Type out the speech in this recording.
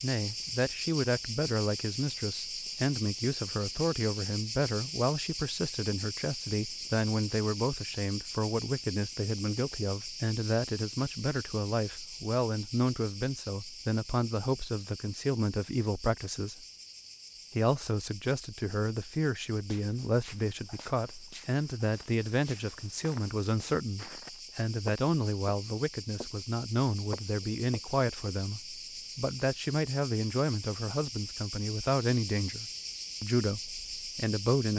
Nay, that she would act better like his mistress, and make use of her authority over him better while she persisted in her chastity, than when they were both ashamed for what wickedness they had been guilty of; and that it is much better to a life, well and known to have been so, than upon the hopes of the concealment of evil practices. He also suggested to her the fear she would be in lest they should be caught, and that the advantage of concealment was uncertain, and that only while the wickedness was not known would there be any quiet for them, but that she might have the enjoyment of her husband's company without any danger. Judah, and abode in